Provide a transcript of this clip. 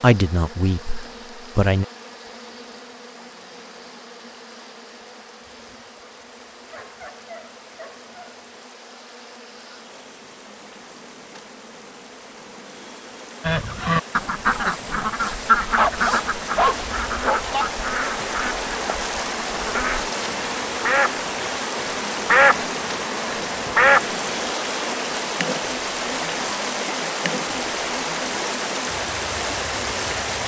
I did not weep, but I